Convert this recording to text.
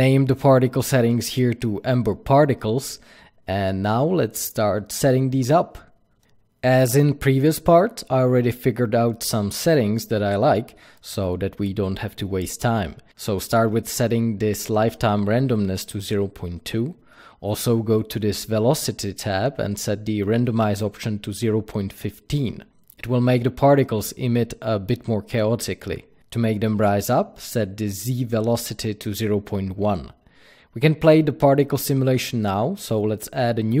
Name the particle settings here to Ember Particles. And now let's start setting these up. As in previous parts, I already figured out some settings that I like so that we don't have to waste time. So start with setting this lifetime randomness to 0.2. Also go to this velocity tab and set the randomize option to 0.15. It will make the particles emit a bit more chaotically. To make them rise up, set the Z velocity to 0.1. We can play the particle simulation now, so let's add a new